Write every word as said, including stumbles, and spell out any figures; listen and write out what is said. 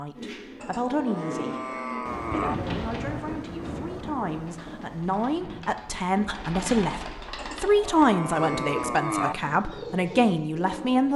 Right. I felt uneasy. I drove round to you three times, at nine, at ten, and at eleven. Three times I went to the expense of a cab, and again you left me in the